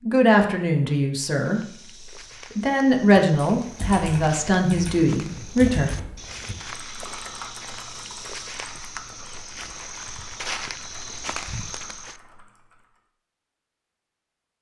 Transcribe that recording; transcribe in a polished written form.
Good afternoon to you, sir. Then Reginald, having thus done his duty, returned.